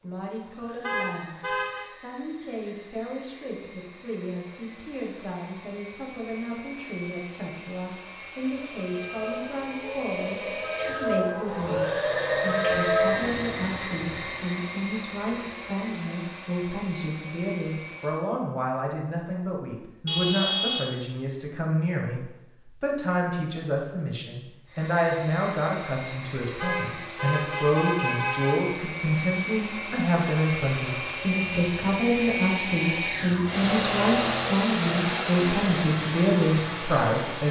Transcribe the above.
muddy-coat at last. Sammy Jay fairly shrieked with glee as he peered down from the top of an apple tree at Chatterer in the cage Farmer Brown's boy had made for him. "If you follow the absent and things right family will punish you severely." For a long while I did nothing but weep, and would not suffer the genius to come near me. But time teaches us submission, and I have now got accustomed to his presence, and if clothes and jewels could content me, I have them in plenty. "If you discover the absent and things right family will punish you severely," cries